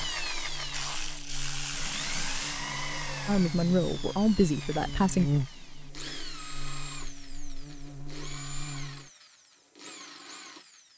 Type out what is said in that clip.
Arm of Monroe were all busy for that passing.